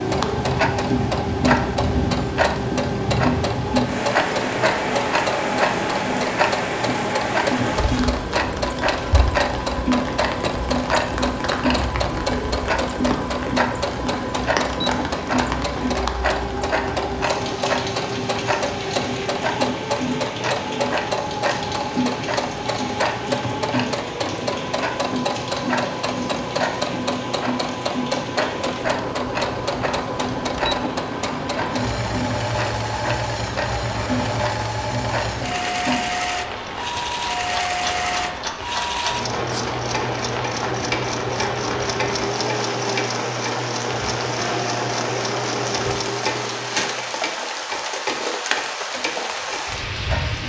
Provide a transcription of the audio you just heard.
(no speech)